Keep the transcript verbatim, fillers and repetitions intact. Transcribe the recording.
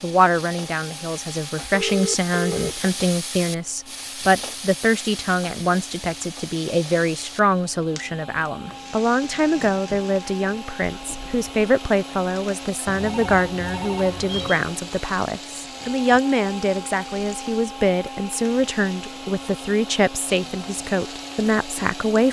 The water running down the hills has a refreshing sound and a tempting clearness, but the thirsty tongue at once detects it to be a very strong solution of alum. A long time ago there lived a young prince, whose favorite playfellow was the son of the gardener who lived in the grounds of the palace. And the young man did exactly as he was bid, and soon returned with the three chips safe in his coat, the knapsack away